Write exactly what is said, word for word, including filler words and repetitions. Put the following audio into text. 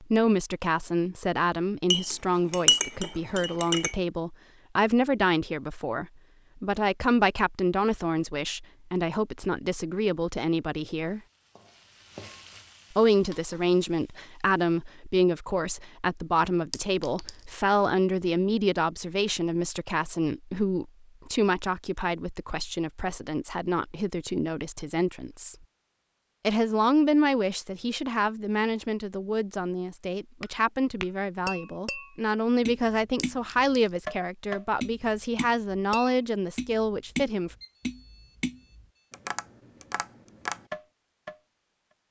"No, Mister Casson," said Adam, in his strong voice that could be heard along the table, "I've never dined here before. But I come by Captain Donnithorne's wish, and I hope it's not disagreeable to anybody here." Owing to this arrangement, Adam, being of course at the bottom of the table, fell under the immediate observation of Mister Casson, who, too much occupied with the question of precedence, had not hitherto noticed his entrance. "It has long been my wish that he should have the management of the woods on the estate, which happen to be very valuable, not only because I think so highly of his character, but because he has the knowledge and the skill which fit him."